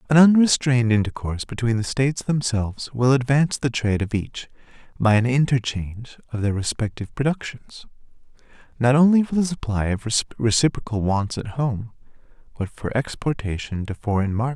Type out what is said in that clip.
An unrestrained intercourse between the states themselves will advance the trade of each by an interchange of their respective productions, not only for the supply of reciprocal wants at home, but for exportation to foreign markets.